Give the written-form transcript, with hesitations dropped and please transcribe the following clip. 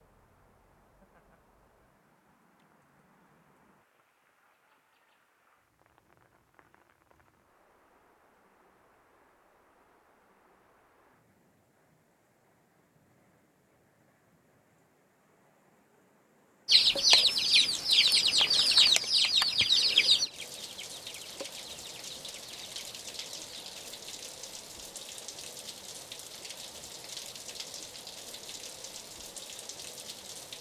(no speech)